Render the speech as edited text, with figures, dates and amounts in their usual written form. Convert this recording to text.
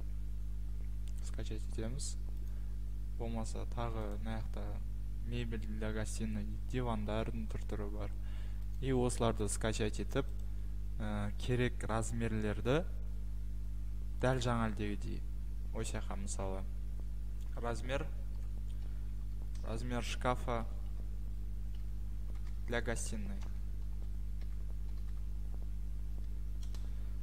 скачать етеміз. Болмаса тағы маяқта мебель для гостиной, дивандардың түр-түрі бар. И осыларды скачать етіп, керек размерлерді дәл жаңалдегідей. Осяқа мысалы размер шкафа для гостиной.